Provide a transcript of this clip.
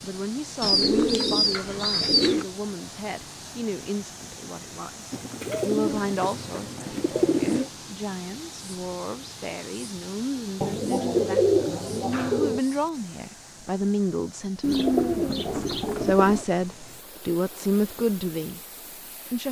But when he saw the huge body of a lion with a woman's head, he knew instantly what it was. You will find all sorts of people here. Giants, dwarves, fairies, gnomes, and personages of Africa who have been drawn here by the mingled sentiment. So I said, "Do what seemeth good to thee."